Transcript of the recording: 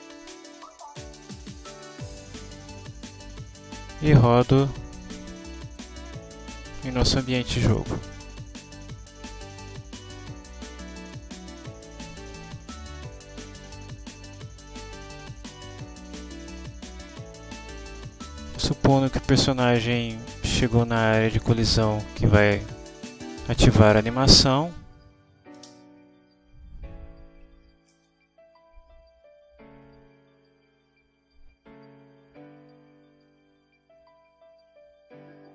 E rodo em nosso ambiente de jogo. Supondo que o personagem chegou na área de colisão que vai ativar a animação.